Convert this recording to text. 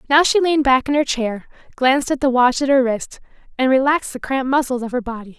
Now she leaned back in her chair, glanced at the watch at her wrist, and relaxed the cramped muscles of her body.